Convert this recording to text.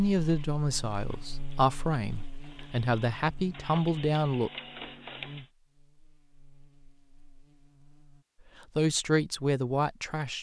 Many of the domiciles are frame and have the happy tumble-down look. Those streets where the white trash